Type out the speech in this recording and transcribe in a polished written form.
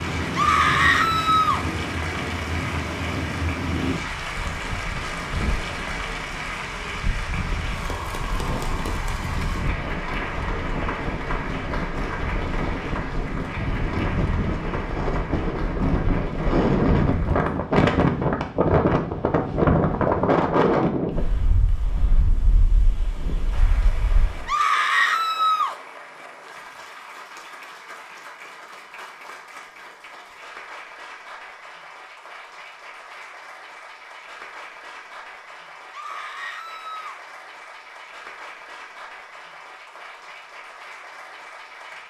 (no speech)